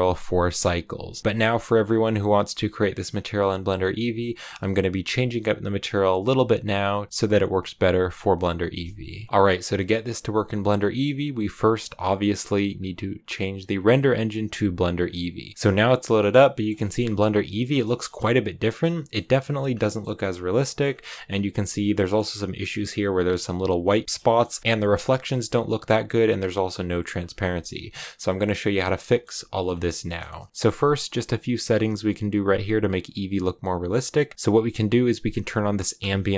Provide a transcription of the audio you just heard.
4 cycles. But now for everyone who wants to create this material in Blender Eevee, I'm going to be changing up the material a little bit now so that it works better for Blender Eevee. Alright, so to get this to work in Blender Eevee, we first obviously need to change the render engine to Blender Eevee. So now it's loaded up, but you can see in Blender Eevee it looks quite a bit different. It definitely doesn't look as realistic, and you can see there's also some issues here where there's some little white spots and the reflections don't look that good, and there's also no transparency. So I'm going to show you how to fix all of this now. So first, just a few settings we can do right here to make Eevee look more realistic. So what we can do is we can turn on this ambient